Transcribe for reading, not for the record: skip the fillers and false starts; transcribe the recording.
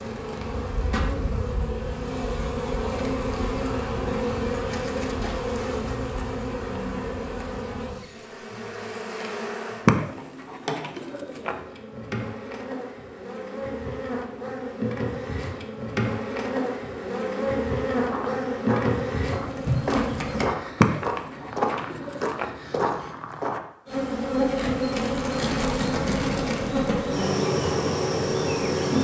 (no speech)